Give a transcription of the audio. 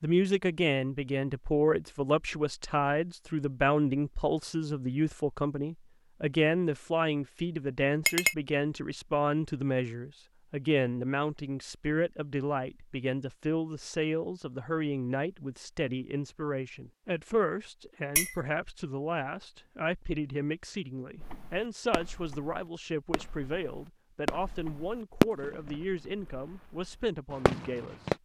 The music again began to pour its voluptuous tides through the bounding pulses of the youthful company. Again the flying feet of the dancers began to respond to the measures. Again the mounting spirit of delight began to fill the sails of the hurrying night with steady inspiration. At first, and perhaps to the last, I pitied him exceedingly, and such was the rivalship which prevailed, that often 1/4 of the year's income was spent upon these galas.